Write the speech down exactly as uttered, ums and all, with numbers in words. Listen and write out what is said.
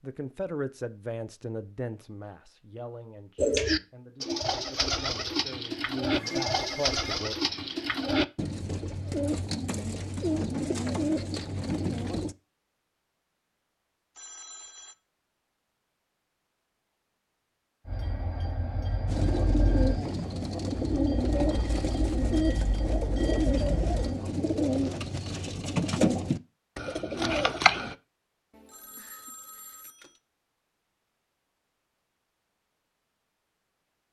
The Confederates advanced in a dense mass, yelling and cheering, and the defense moved back across the river.